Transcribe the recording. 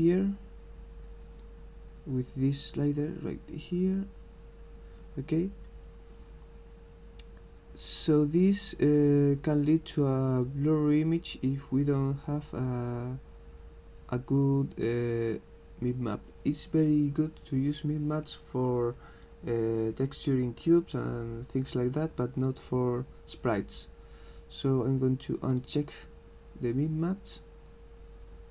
here with this slider right here. Okay, so this can lead to a blurry image if we don't have a good mipmap. It's very good to use mipmaps for texturing cubes and things like that, but not for sprites. So I'm going to uncheck the mipmaps